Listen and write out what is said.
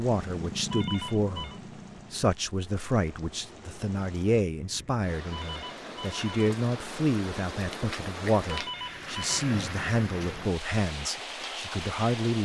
water which stood before her. Such was the fright which the Thénardier inspired in her, that she dared not flee without that bucket of water. She seized the handle with both hands. She could hardly